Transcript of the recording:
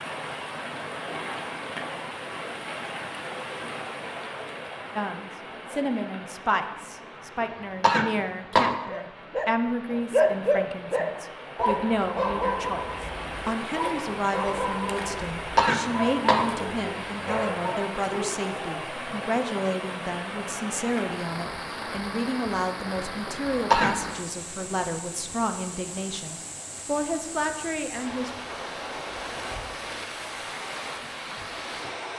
Guns, cinnamon and spice, spikenard, myrrh, camphor, ambergris, and frankincense, with no meaner choice. On Henry's arrival from Woodstown, she made known to him and Eleanor their brother's safety, congratulating them with sincerity on it, and reading aloud the most material passages of her letter with strong indignation. For his flattery and his